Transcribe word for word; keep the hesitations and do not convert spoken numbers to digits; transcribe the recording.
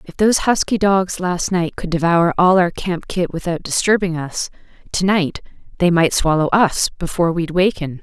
If those husky dogs last night could devour all our camp kit without disturbing us, tonight they might swallow us before we'd waken.